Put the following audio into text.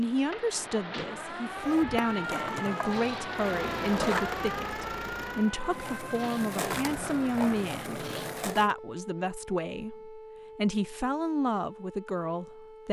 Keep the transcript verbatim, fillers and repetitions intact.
When he understood this, he flew down again in a great hurry into the thicket, and took the form of a handsome young man. That was the best way, and he fell in love with a girl